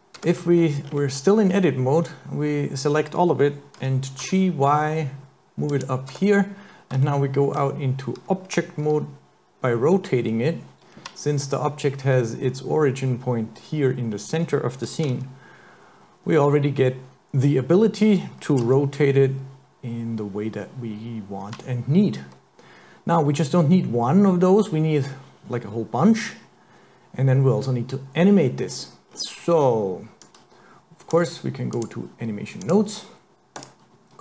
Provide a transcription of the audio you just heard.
If we're still in edit mode, we select all of it and G, Y, move it up here. And now we go out into object mode by rotating it. Since the object has its origin point here in the center of the scene, we already get the ability to rotate it in the way that we want and need. Now we just don't need one of those, we need like a whole bunch. And then we also need to animate this. So, of course, we can go to animation nodes,